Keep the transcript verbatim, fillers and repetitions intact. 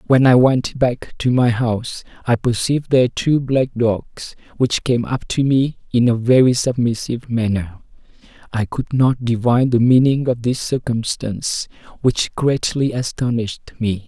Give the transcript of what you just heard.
When I went back to my house, I perceived there two black dogs, which came up to me in a very submissive manner. I could not divine the meaning of this circumstance, which greatly astonished me.